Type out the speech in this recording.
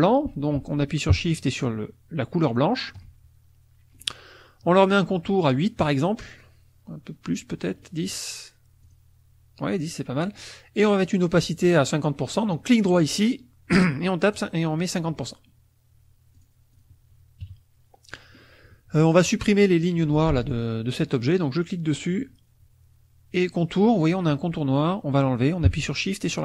blanc, donc on appuie sur Shift et sur la couleur blanche. On leur met un contour à 8 par exemple, un peu plus peut-être, 10. Ouais, 10 c'est pas mal. Et on va mettre une opacité à 50%, donc clic droit ici, et on tape et on met 50%. On va supprimer les lignes noires là de cet objet, donc je clique dessus, et contour, vous voyez on a un contour noir, on va l'enlever, on appuie sur Shift et sur